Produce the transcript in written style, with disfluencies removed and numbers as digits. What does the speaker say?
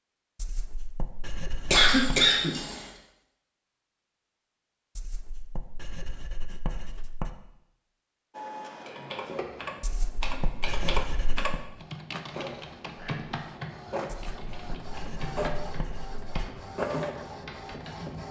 (no speech)